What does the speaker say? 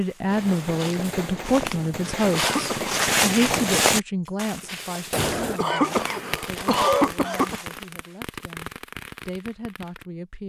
admirably with the deportment of his host. A hasty but searching glance sufficed to tell him that he had left them. David had not reappeared.